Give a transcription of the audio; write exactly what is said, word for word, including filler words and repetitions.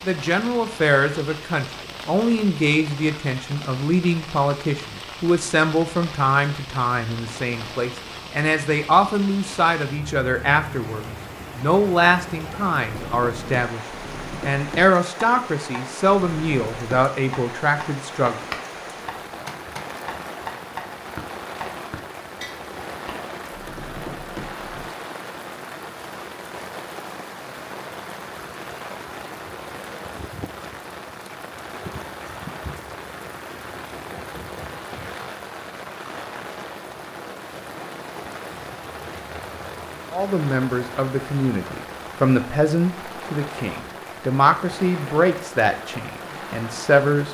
The general affairs of a country only engage the attention of leading politicians who assemble from time to time in the same place, and as they often lose sight of each other afterwards, no lasting ties are established. An aristocracy seldom yields without a protracted struggle. All the members of the community, from the peasant to the king, democracy breaks that chain and severs